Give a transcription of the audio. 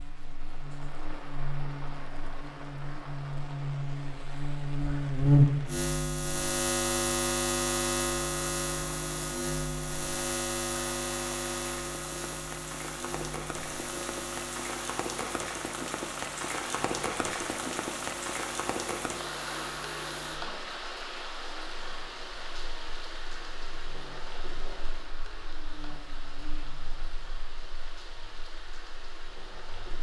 (no speech)